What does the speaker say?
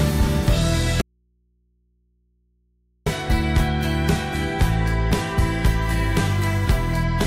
(no speech)